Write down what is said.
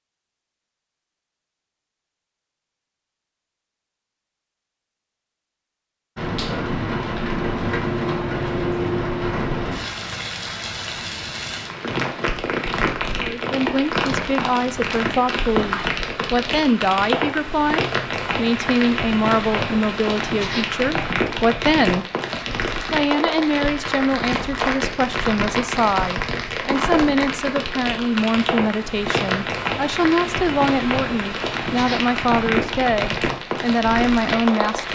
Then blinked his big eyes at her thoughtfully. "What then, die?" he replied, maintaining a marble immobility of feature. "What then?" Diana and Mary's general answer to this question was a sigh, and some minutes of apparently mournful meditation. "I shall not stay long at Morton, now that my father is dead, and that I am my own master.